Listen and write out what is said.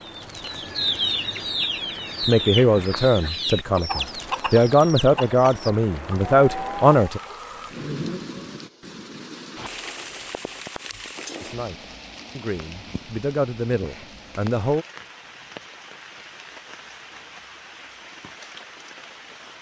"Make the heroes return," said Connachar. "They are gone without regard for me, and without honour to this night. Green be dug out of the middle, and the whole